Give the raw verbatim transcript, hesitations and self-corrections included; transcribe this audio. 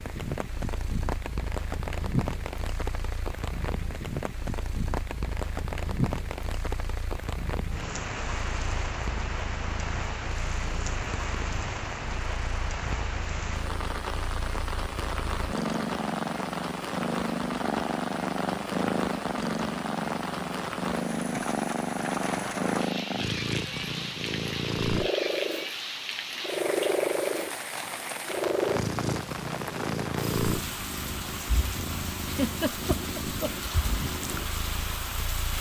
(no speech)